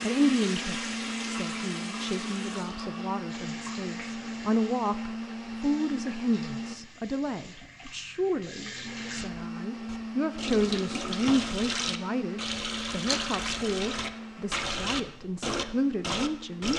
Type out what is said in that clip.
"An Indian trick," said he, shaking the drops of water from his face. "On a walk, food is a hindrance, a delay." "But surely," said I, "you have chosen a strange place to write it. The Hilltop School, this quiet and secluded region."